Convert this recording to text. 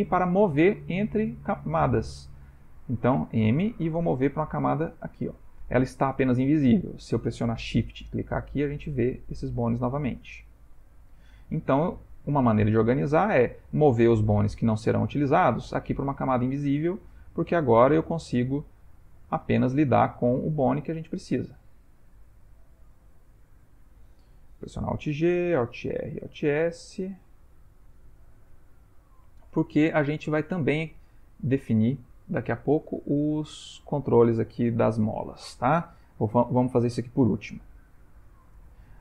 para mover entre camadas. Então, M, e vou mover para uma camada aqui, ó. Ela está apenas invisível. Se eu pressionar Shift e clicar aqui, a gente vê esses bones novamente. Então, uma maneira de organizar é mover os bones que não serão utilizados aqui para uma camada invisível, porque agora eu consigo apenas lidar com o bone que a gente precisa. Pressionar Alt G, Alt R, Alt S, porque a gente vai também definir daqui a pouco os controles aqui das molas, tá? Vamos fazer isso aqui por último.